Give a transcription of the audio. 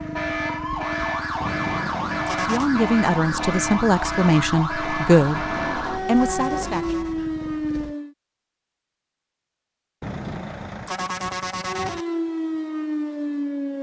Beyond giving utterance to the simple exclamation, "Good," and with satisfaction.